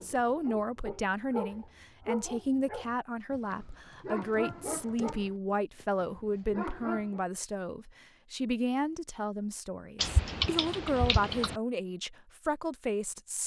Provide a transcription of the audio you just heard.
So Nora put down her knitting, and taking the cat on her lap, a great sleepy white fellow who had been purring by the stove, she began to tell them stories. He was a little girl about his own age, freckled-faced,